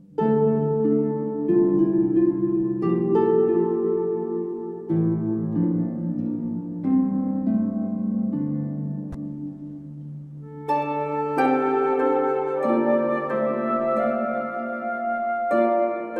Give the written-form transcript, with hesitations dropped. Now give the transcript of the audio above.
(no speech)